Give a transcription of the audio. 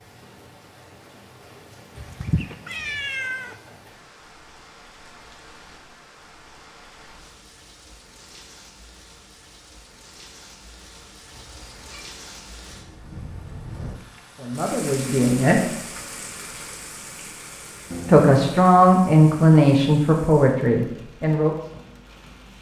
Mother was doing it. Took a strong inclination for poetry and wrote